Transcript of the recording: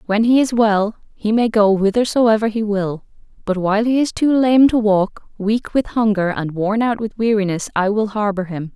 When he is well, he may go whithersoever he will. But while he is too lame to walk, weak with hunger, and worn out with weariness, I will harbour him.